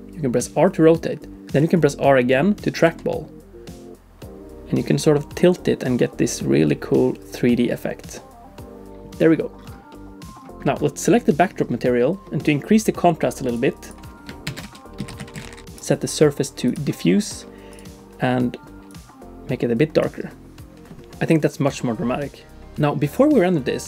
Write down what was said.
You can press R to rotate. Then you can press R again to trackball. And you can sort of tilt it and get this really cool 3D effect. There we go. Now let's select the backdrop material, and to increase the contrast a little bit, set the surface to diffuse and make it a bit darker. I think that's much more dramatic. Now before we render this,